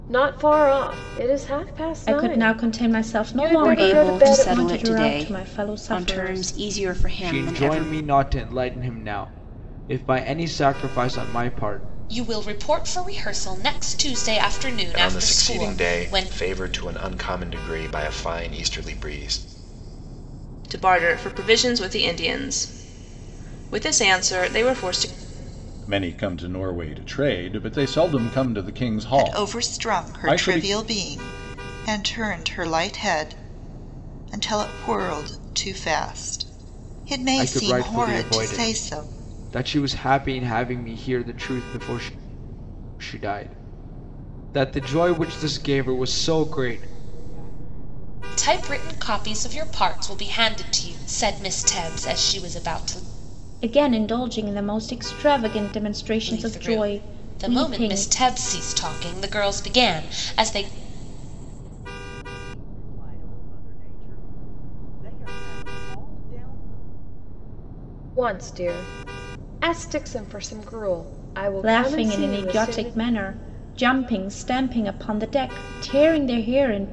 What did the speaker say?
Not far off. It is 9:30. I could now contain myself no longer, able to settle it today on terms easier for him than ever. She enjoined me not to enlighten him now, if by any sacrifice on my part. You will report for rehearsal next Tuesday afternoon after school. And on the succeeding day, favored to an uncommon degree by a fine easterly breeze. To barter for provisions with the Indians. With this answer, they were forced to... Many come to Norway to trade, but they seldom come to the king's hall. Had overstrung her trivial being, and turned her light head, until it whirled too fast. It may seem horrid to say so. That she was happy in having me hear the truth before she died. That the joy which this gave her was so great. Typewritten copies of your parts will be handed to you, said Miss Tebbs as she was about to... Again indulging in the most extravagant demonstrations of joy. The moment Miss Tebbs ceased talking, the girls began, as they... Once, dear. Ask Dixon for some gruel. I will laughing in an idiotic manner, jumping, stamping upon the deck, tearing their hair in